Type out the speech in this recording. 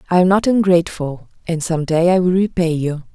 I am not ungrateful, and someday I will repay you.